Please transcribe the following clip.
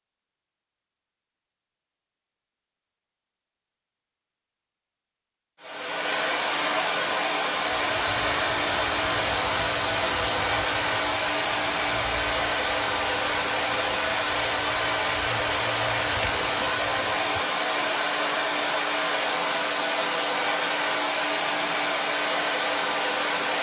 (no speech)